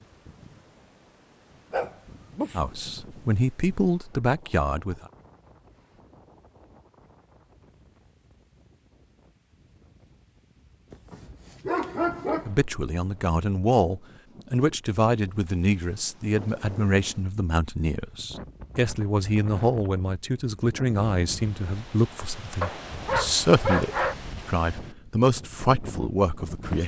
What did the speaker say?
Mouse, when he peopled the backyard with habitually on the garden wall, and which divided with the negress the admiration of the mountaineers. Scarcely was he in the hall when my tutor's glittering eyes seemed to have looked for something. "Certainly," he cried, "the most frightful work of the creation."